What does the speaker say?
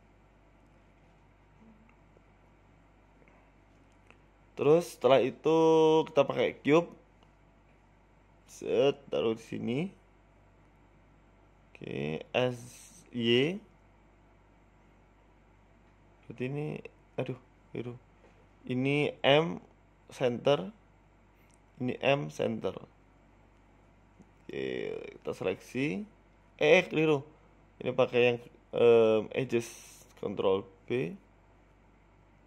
Terus setelah itu kita pakai cube, taruh di sini. Oke, SY. Berarti ini, ini M center, ini M center. Oke, kita seleksi. Keliru. Ini pakai yang edges, Ctrl B.